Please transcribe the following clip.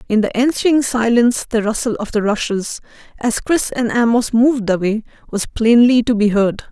In the ensuing silence, the rustle of the rushes, as Chris and Amos moved away, was plainly to be heard.